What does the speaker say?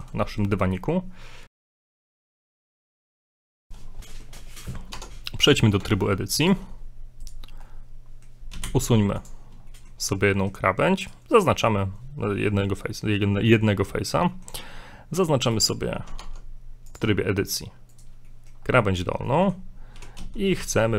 naszym dywaniku. Przejdźmy do trybu edycji. Usuńmy sobie jedną krawędź. Zaznaczamy jednego face'a. Zaznaczamy sobie w trybie edycji krawędź dolną i chcemy